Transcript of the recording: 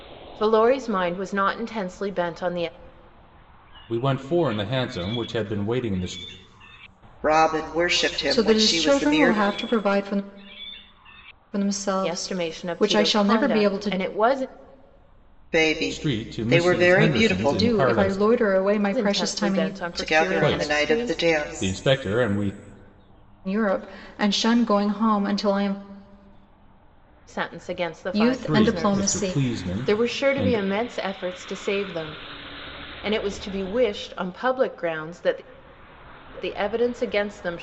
but Laurie's mind was not intensely bent on the... We went 4 in the hansom, which had been waiting in the street. Robin worshipped him so when she was the mere... will have to provide for themselves, the estimation of which I shall never be able to... And it was... Baby, they were very beautiful. Do if I loiter away my precious time together on the night of the dance. The inspector and we... in Europe, and shun going home until I am... sentence against the youth and diplomacy. There were sure to be immense efforts to save them, and it was to be wished on public grounds that the evidence against them